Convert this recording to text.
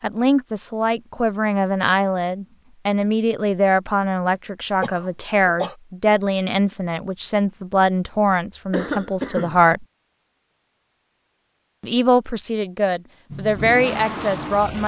At length a slight quivering of an eyelid, and immediately thereupon an electric shock of a terror, deadly and infinite, which sends the blood in torrents from the temples to the heart. Evil preceded good, for their very excess wrought